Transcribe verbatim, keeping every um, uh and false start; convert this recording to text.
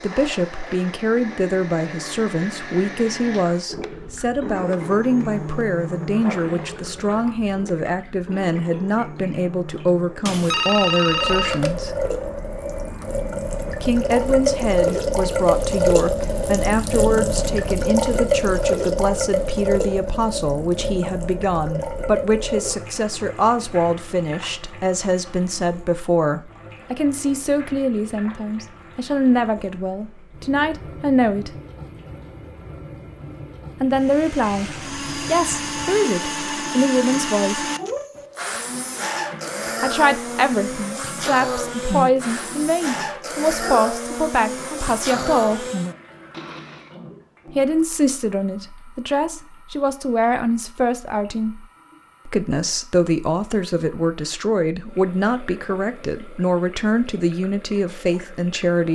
The bishop, being carried thither by his servants, weak as he was, set about averting by prayer the danger which the strong hands of active men had not been able to overcome with all their exertions. King Edwin's head was brought to York, and afterwards taken into the church of the blessed Peter the Apostle, which he had begun, but which his successor Oswald finished, as has been said before. I can see so clearly sometimes. I shall never get well. Tonight, I know it. And then the reply. Yes, who is it? In a woman's voice. I tried everything. Traps and poison in vain. I was forced to go back and pass you after all. He had insisted on it. The dress she was to wear on his first outing. Wickedness, though the authors of it were destroyed, would not be corrected, nor return to the unity of faith and charity